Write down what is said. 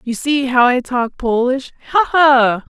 You see how I talk Polish? Haha!